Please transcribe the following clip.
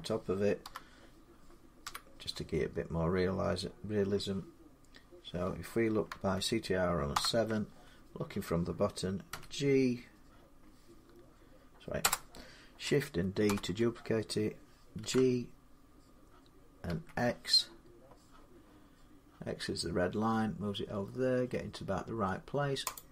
top of it, just to get a bit more realism. So if we look by CTR on 7, looking from the button, Shift and D to duplicate it, G and X. X is the red line, moves it over there, get into about the right place.